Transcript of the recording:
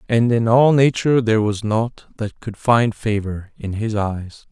and in all nature there was naught that could find favor in his eyes.